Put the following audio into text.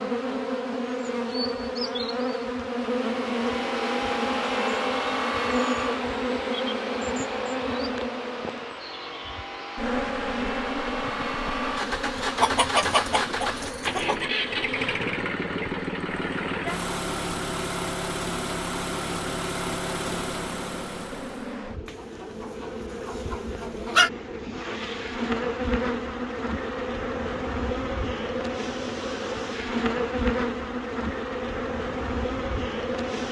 (no speech)